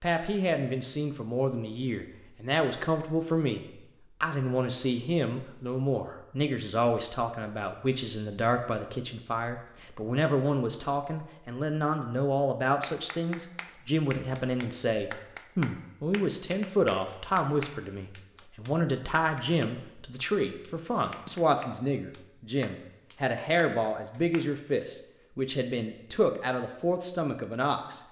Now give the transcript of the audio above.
Pap, he hadn't been seen for more than a year, and that was comfortable for me. I didn't want to see him no more. Niggers is always talking about witches in the dark by the kitchen fire, but whenever one was talking and letting on to know all about such things, Jim would happen in and say, When we was 10 foot off, Tom whispered to me, and wanted to tie Jim to the tree for fun. Miss Watson's nigger, Jim, had a hairball as big as your fist, which had been took out of the fourth stomach of an ox,